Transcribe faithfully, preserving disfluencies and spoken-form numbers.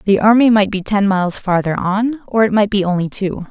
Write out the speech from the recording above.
The army might be ten miles farther on, or it might be only two.